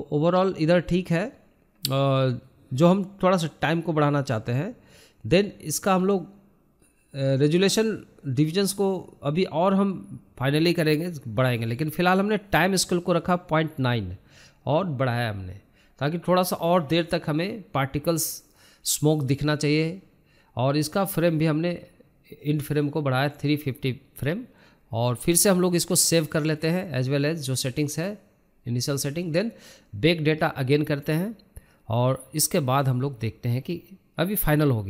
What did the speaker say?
Overall इधर ठीक है। जो हम थोड़ा सा टाइम को बढ़ाना चाहते हैं, देन इसका हम लोग रेजुलेशन डिविजन्स को अभी और हम फाइनली करेंगे, बढ़ाएंगे, लेकिन फ़िलहाल हमने टाइम स्केल को रखा 0.9 और बढ़ाया हमने, ताकि थोड़ा सा और देर तक हमें पार्टिकल्स स्मोक दिखना चाहिए। और इसका फ्रेम भी हमने इंड फ्रेम को बढ़ाया 350 फ्रेम। और फिर से हम लोग इसको सेव कर लेते हैं एज वेल एज जो सेटिंग्स है initial setting, then back data again करते हैं और इसके बाद हम लोग देखते हैं कि अभी फाइनल हो गया।